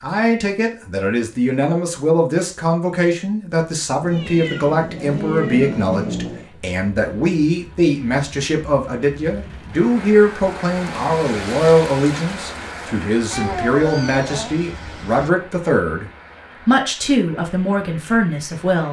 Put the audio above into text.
I take it that it is the unanimous will of this convocation that the sovereignty of the Galactic Emperor be acknowledged, and that we, the Mastership of Aditya, do here proclaim our loyal allegiance to His Imperial Majesty, Roderick III. Much, too, of the Morgan firmness of will.